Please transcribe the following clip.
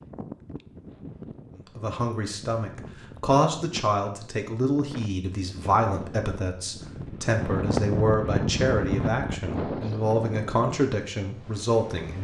of a hungry stomach caused the child to take little heed of these violent epithets, tempered as they were by charity of action, involving a contradiction resulting in